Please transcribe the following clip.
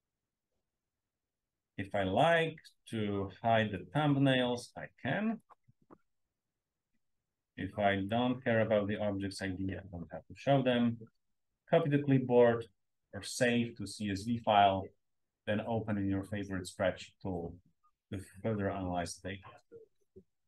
If I like to hide the thumbnails, I can. If I don't care about the object's ID, I don't have to show them. Copy the clipboard or save to CSV file, then open in your favorite spreadsheet tool to further analyze the data.